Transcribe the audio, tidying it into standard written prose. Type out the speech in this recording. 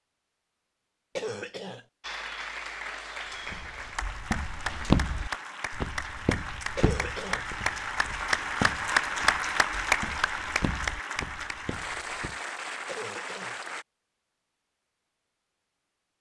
(no speech)